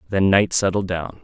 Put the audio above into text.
Then night settled down.